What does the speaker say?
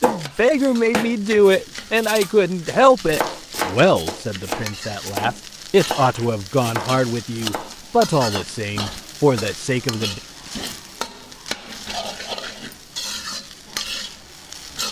The beggar made me do it, and I couldn't help it. Well, said the prince at last, it ought to have gone hard with you, but all the same, for the sake of the